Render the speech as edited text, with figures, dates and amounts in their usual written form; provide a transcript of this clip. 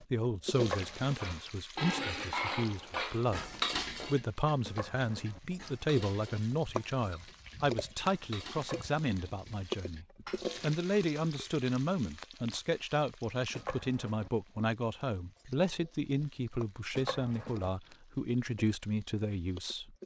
The old soldier's countenance was instantly suffused with blood. With the palms of his hands he beat the table like a naughty child. I was tightly cross-examined about my journey, and the lady understood in a moment, and sketched out what I should put into my book when I got home. Blessed the innkeeper of Bouchet St. Nicholas who introduced me to their use.